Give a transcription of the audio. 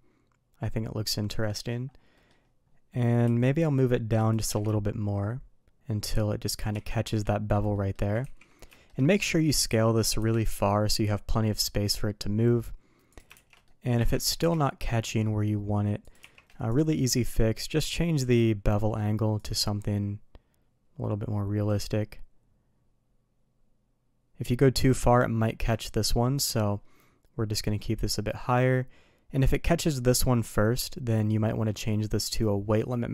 I think it looks interesting. And maybe I'll move it down just a little bit more until it just kind of catches that bevel right there. And make sure you scale this really far so you have plenty of space for it to move. And if it's still not catching where you want it, a really easy fix, just change the bevel angle to something a little bit more realistic. If you go too far, it might catch this one, so we're just going to keep this a bit higher. And if it catches this one first, then you might want to change this to a weight limit